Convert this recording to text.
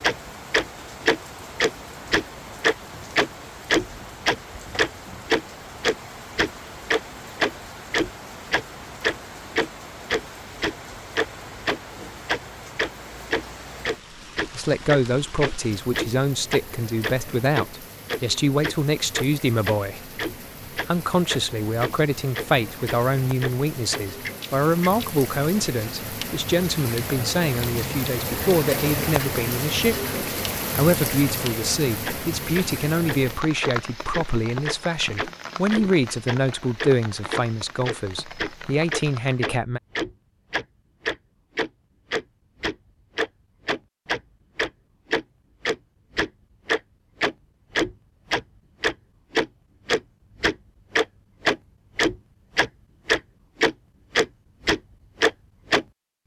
Let's let go those properties which his own stick can do best without. Just you wait till next Tuesday, my boy. Unconsciously we are crediting fate with our own human weaknesses. By a remarkable coincidence, this gentleman had been saying only a few days before that he had never been in a ship. However beautiful the sea, its beauty can only be appreciated properly in this fashion. When he reads of the notable doings of famous golfers, the 18 handicap man